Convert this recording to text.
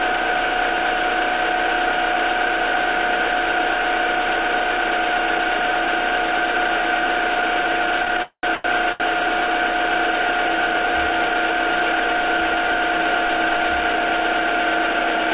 (no speech)